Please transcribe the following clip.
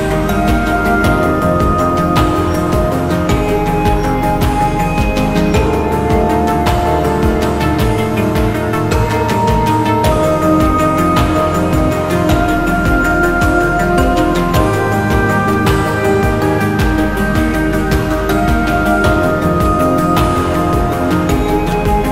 (no speech)